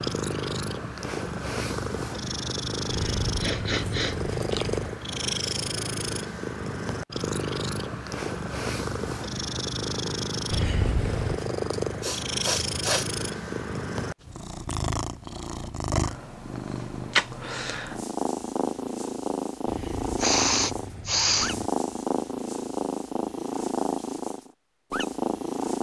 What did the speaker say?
(no speech)